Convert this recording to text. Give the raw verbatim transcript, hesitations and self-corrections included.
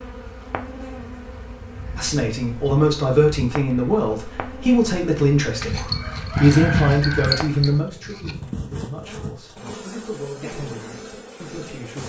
fascinating or the most diverting thing in the world, he will take little interest in it. He is inclined to go at even the most trivial things with as much force as if the world depended on it, and for the future